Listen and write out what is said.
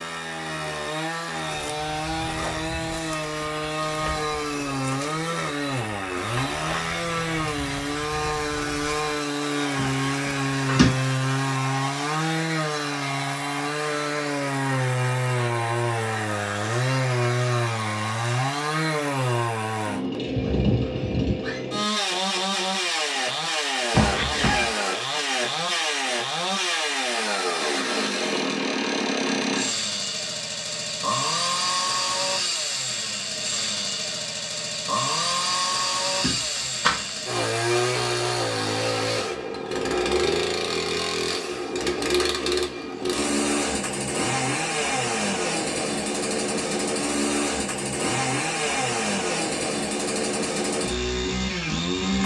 (no speech)